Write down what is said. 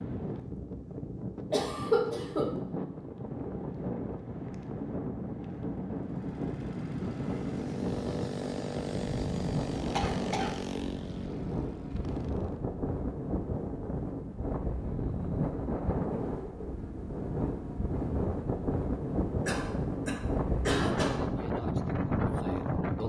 (no speech)